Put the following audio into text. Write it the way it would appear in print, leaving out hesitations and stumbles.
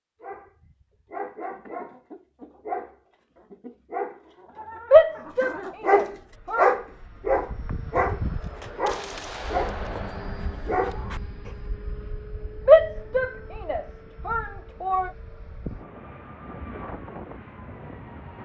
Penis, turn toward